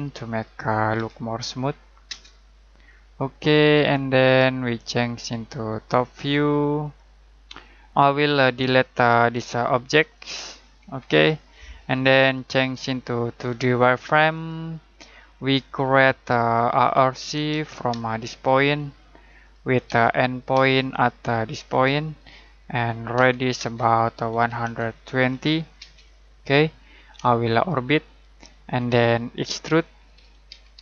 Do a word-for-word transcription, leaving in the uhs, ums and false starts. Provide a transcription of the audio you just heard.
to make uh, look more smooth. Okay, and then we change into top view. I will uh, delete uh, this uh, objects. Okay, and then change into two D wireframe. We create uh, a R C from uh, this point with uh, endpoint at uh, this point, and radius about uh, one hundred twenty. Okay, I will uh, orbit and then extrude.